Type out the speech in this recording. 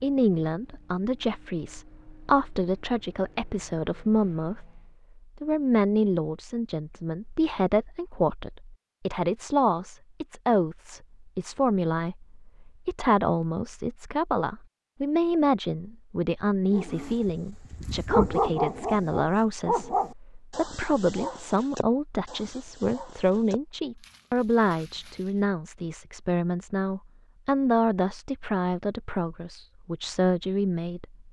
In England, under Jeffreys, after the tragical episode of Monmouth, there were many lords and gentlemen beheaded and quartered. It had its laws, its oaths, its formulae. It had almost its Kabbalah. We may imagine, with the uneasy feeling which a complicated scandal arouses, that probably some old duchesses were thrown in cheap, are obliged to renounce these experiments now, and are thus deprived of the progress which surgery made